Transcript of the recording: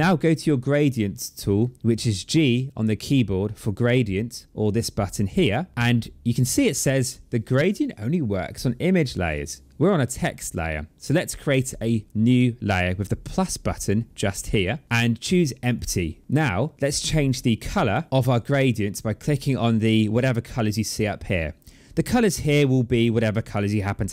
Now go to your gradient tool, which is G on the keyboard for gradient, or this button here. And you can see it says the gradient only works on image layers. We're on a text layer. So let's create a new layer with the plus button just here and choose empty. Now let's change the color of our gradient by clicking on the whatever colors you see up here. The colors here will be whatever colors you happen to